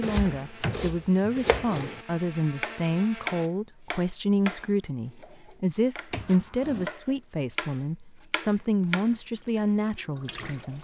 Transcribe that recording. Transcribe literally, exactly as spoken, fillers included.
longer, there was no response other than the same cold, questioning scrutiny, as if, instead of a sweet-faced woman, something monstrously unnatural was present.